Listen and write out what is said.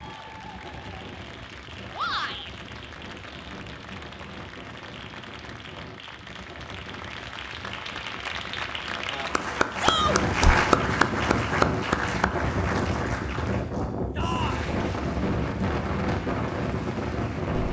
Why?